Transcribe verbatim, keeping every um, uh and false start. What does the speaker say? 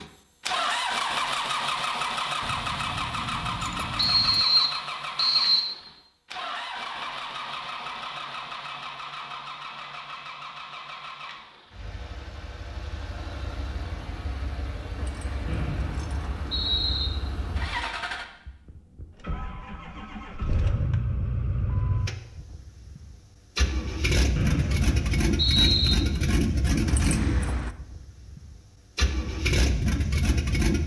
(no speech)